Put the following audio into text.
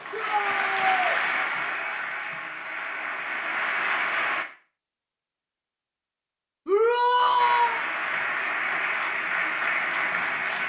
(no speech)